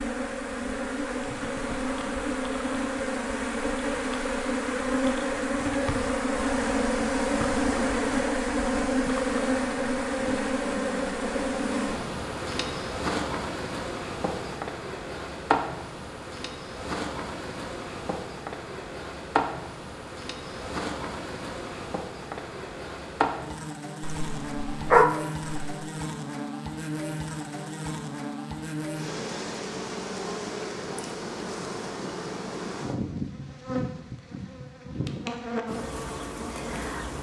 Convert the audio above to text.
(no speech)